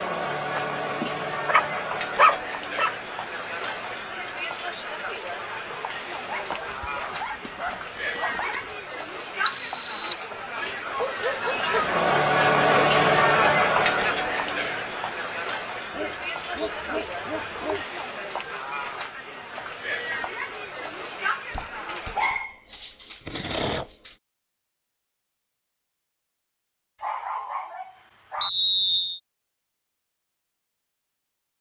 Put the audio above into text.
(no speech)